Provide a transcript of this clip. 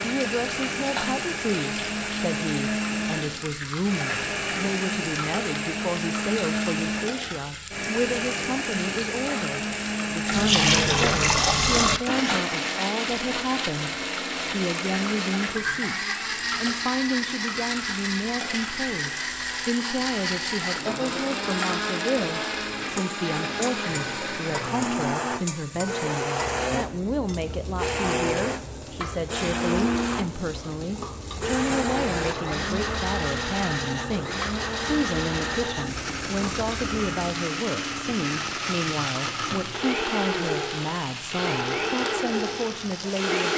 "We address you more publicly," said he, and it was rumoured they were to be married before he sailed for Euphrasia, whither his company was ordered. Determined right away to inform her of all that had happened, he again resumed his seat, and finding she began to be more composed, inquired if she had ever heard from Montraville since the unfortunate rencontre in her bedchamber. "That will make it lots easier," she said cheerfully, impersonally, turning away and making a great clatter of pans in the sink. Susan, in the kitchen, went doggedly about her work, singing, meanwhile, what Keith called her "mad song." "God send the fortunate lady